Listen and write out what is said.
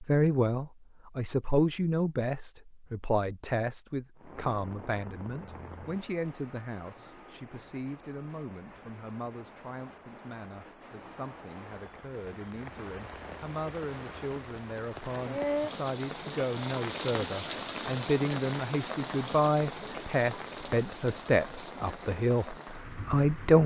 "Very well, I suppose you know best," replied Tess with calm abandonment. When she entered the house, she perceived in a moment from her mother's triumphant manner that something had occurred in the interim. Her mother and the children thereupon decided to go no further, and bidding them a hasty goodbye, Tess bent her steps up the hill. "I don't